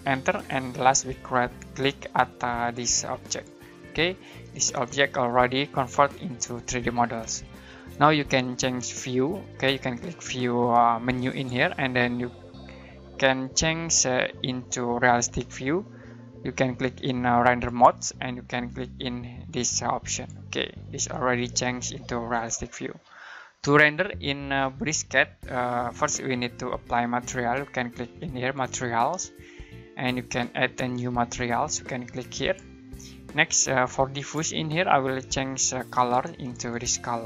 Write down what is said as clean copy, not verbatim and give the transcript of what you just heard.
enter, and last we right click at this object. Okay, this object already convert into 3D models. Now you can change view. Okay, you can click view menu in here, and then you can change into realistic view. You can click in render modes, and you can click in this option. Okay, this already changed into realistic view. To render in Brisket, first we need to apply material. You can click in here materials, and you can add a new materials. You can click here. Next, for diffuse in here, I will change color into this color.